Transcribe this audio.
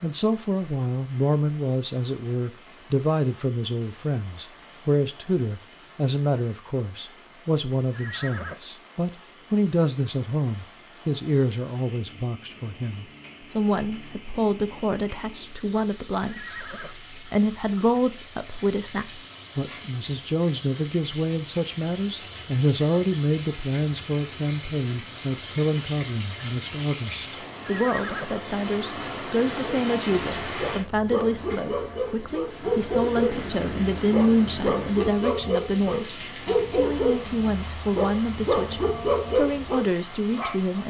And so for a while Norman was, as it were, divided from his old friends, whereas Tudor, as a matter of course, was one of themselves. But when he does this at home, his ears are always boxed for him. Someone had pulled the cord attached to one of the blinds, and it had rolled up with a snap. But Mrs. Jones never gives way in such matters, and has already made the plans for a campaign at Killancodlin next August. The world, said Sanders, goes the same as usual, confoundedly slow. Quickly, he stole on tiptoe in the dim moonshine in the direction of the noise, feeling as he went for one of the switches, throwing orders to reach to him